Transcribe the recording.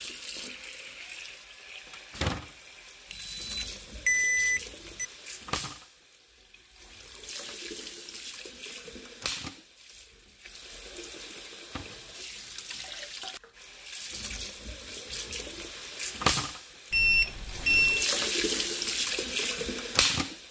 (no speech)